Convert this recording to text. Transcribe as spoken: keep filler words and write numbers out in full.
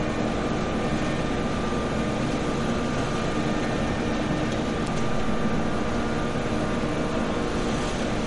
(no speech)